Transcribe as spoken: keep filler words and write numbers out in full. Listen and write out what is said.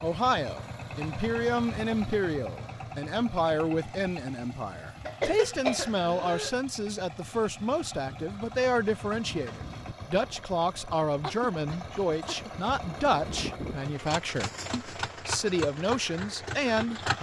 Ohio, Imperium and Imperial, an empire within an empire. Taste and smell are senses at the first most active, but they are differentiated. Dutch clocks are of German, Deutsch, not Dutch, manufacture. City of Notions, and